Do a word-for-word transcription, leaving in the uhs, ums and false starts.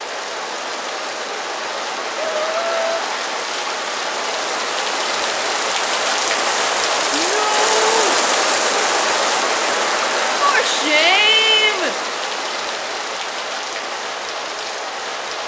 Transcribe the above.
For shame!